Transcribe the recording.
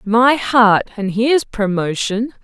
my heart and his promotion